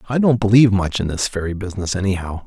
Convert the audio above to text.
I don't believe much in this fairy business anyhow.